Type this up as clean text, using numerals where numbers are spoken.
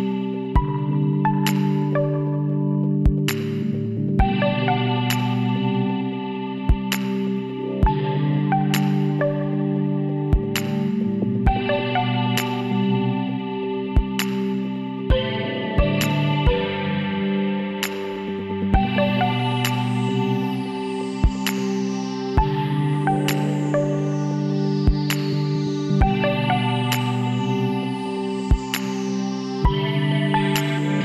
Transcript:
(no speech)